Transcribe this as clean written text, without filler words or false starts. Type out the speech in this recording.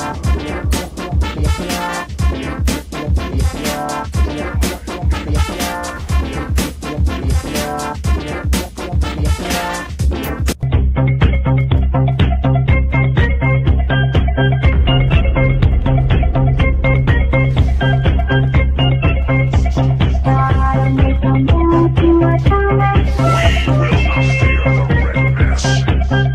(no speech)